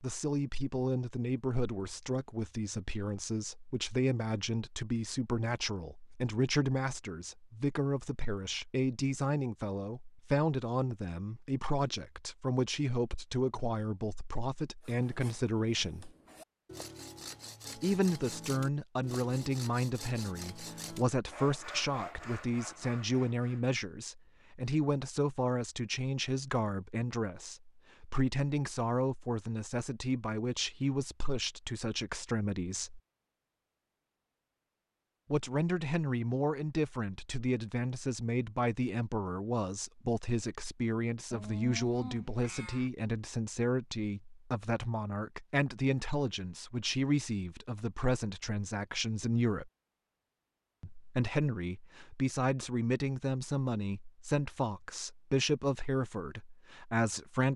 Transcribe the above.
The silly people in the neighborhood were struck with these appearances, which they imagined to be supernatural, and Richard Masters, vicar of the parish, a designing fellow, founded on them a project from which he hoped to acquire both profit and consideration. Even the stern, unrelenting mind of Henry was at first shocked with these sanguinary measures, and he went so far as to change his garb and dress, pretending sorrow for the necessity by which he was pushed to such extremities. What rendered Henry more indifferent to the advances made by the emperor was both his experience of the usual duplicity and insincerity of that monarch, and the intelligence which he received of the present transactions in Europe. And Henry, besides remitting them some money, sent Fox, Bishop of Hereford, as frantic